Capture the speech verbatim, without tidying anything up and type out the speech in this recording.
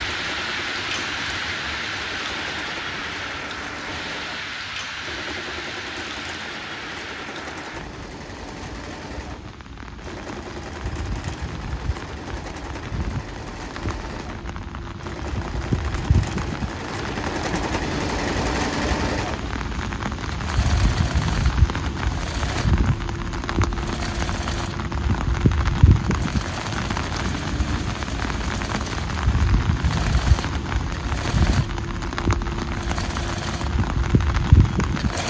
(no speech)